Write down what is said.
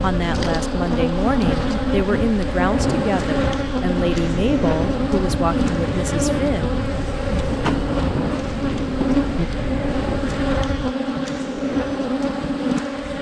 On that last Monday morning, they were in the grounds together, and Lady Mabel, who was walking with Mrs. Finn,